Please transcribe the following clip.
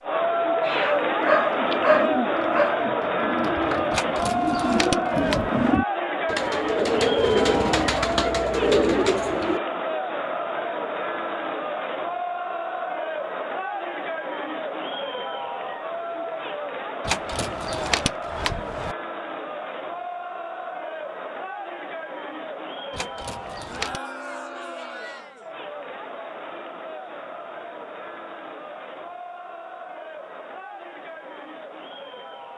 (no speech)